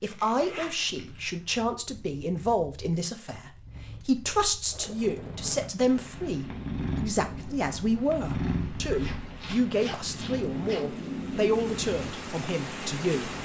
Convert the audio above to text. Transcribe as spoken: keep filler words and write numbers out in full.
If I or she should chance to be Involved in this affair, he trusts to you to set them free, Exactly as we were. Two, you gave us three or more, They all returned from him to you.